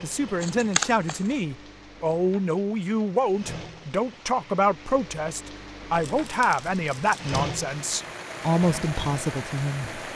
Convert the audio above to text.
The superintendent shouted to me, "Oh, no, you won't. Don't talk about protest. I won't have any of that nonsense." Almost impossible to him.